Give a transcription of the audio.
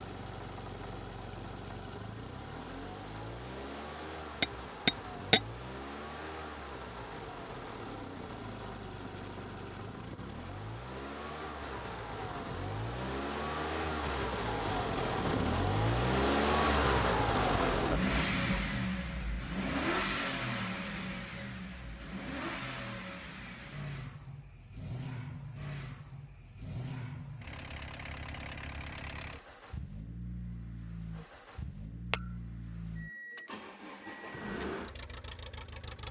(no speech)